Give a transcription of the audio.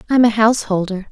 I'm a householder.